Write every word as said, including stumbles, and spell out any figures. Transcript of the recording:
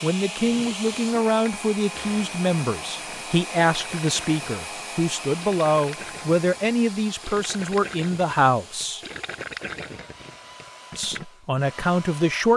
When the king was looking around for the accused members, he asked the speaker, who stood below, whether any of these persons were in the house. On account of the short